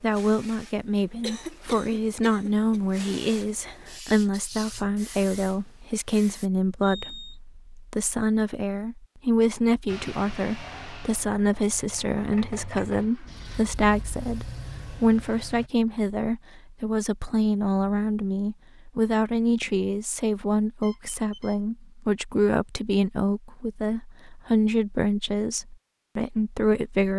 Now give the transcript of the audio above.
Thou wilt not get Mabon, for it is not known where he is, unless thou find Eodel, his kinsman in blood, the son of Er. He was nephew to Arthur, the son of his sister and his cousin. The stag said, When first I came hither, there was a plain all around me, without any trees save one oak sapling, which grew up to be an oak with 100 branches, and through it vigorously.